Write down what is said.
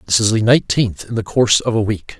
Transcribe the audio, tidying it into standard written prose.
This is the 19th in the course of a week.